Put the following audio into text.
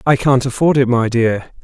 I can't afford it, my dear.